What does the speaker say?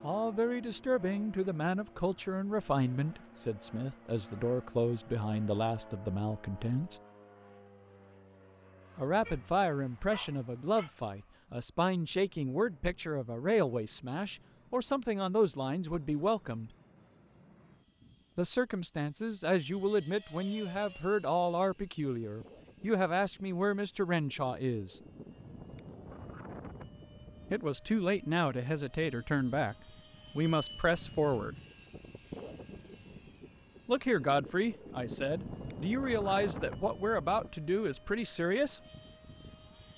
"All very disturbing to the man of culture and refinement," said Smith, as the door closed behind the last of the malcontents. A rapid-fire impression of a glove fight, a spine-shaking word picture of a railway smash, or something on those lines would be welcomed. "The circumstances, as you will admit when you have heard all, are peculiar. You have asked me where Mr. Renshaw is." It was too late now to hesitate or turn back. We must press forward. "Look here, Godfrey," I said, "do you realize that what we're about to do is pretty serious?"